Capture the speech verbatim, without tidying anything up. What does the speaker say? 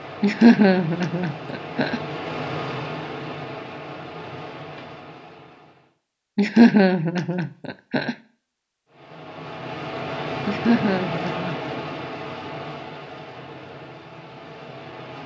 (no speech)